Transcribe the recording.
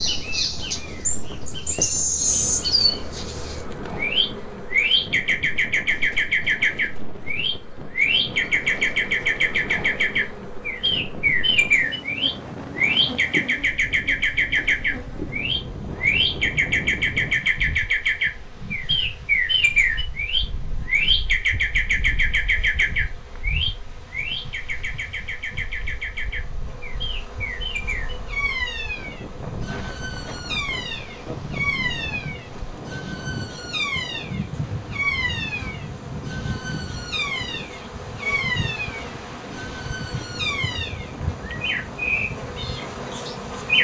(no speech)